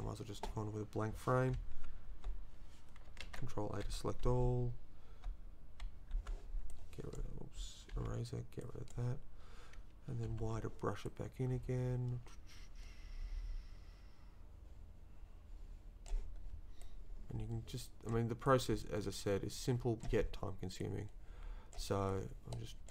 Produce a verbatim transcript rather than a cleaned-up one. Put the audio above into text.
I might as well just go on with a blank frame. Control A to select all. Get rid of, oops, eraser, get rid of that. And then Y to brush it back in again. And you can just, I mean, the process, as I said, is simple yet time consuming. So I'll just